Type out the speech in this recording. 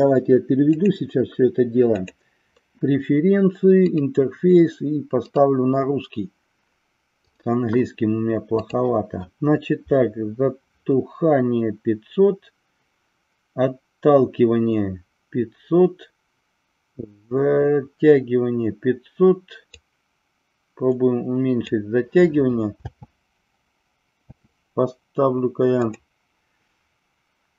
Давайте я переведу сейчас все это дело. Преференции, интерфейс и поставлю на русский. С английским у меня плоховато. Значит так, затухание 500, отталкивание 500, затягивание 500. Пробуем уменьшить затягивание. Поставлю-ка я